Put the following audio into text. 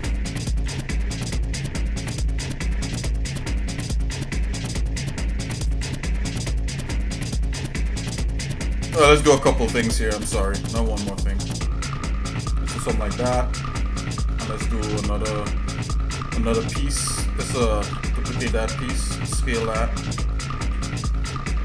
Let's do a couple things here. I'm sorry, not one more thing. Let's do something like that. And let's do another piece. Let's duplicate that piece, scale that.